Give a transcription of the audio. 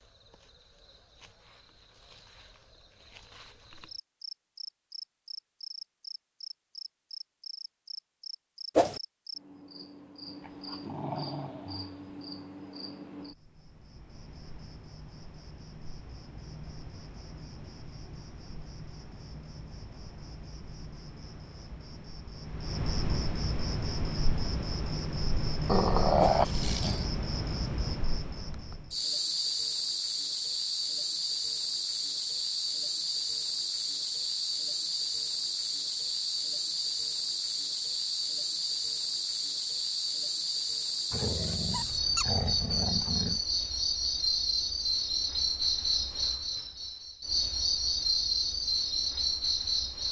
(no speech)